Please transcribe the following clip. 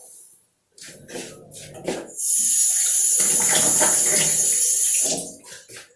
(no speech)